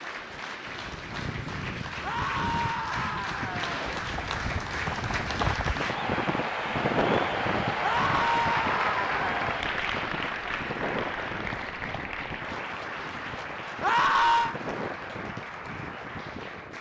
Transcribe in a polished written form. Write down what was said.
(no speech)